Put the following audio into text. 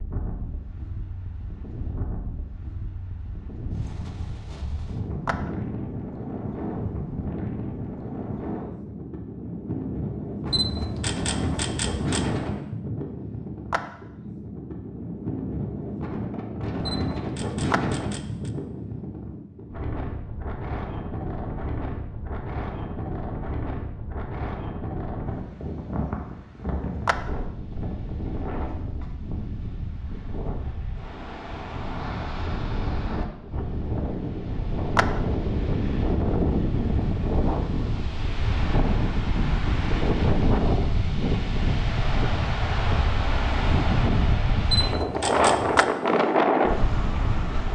(no speech)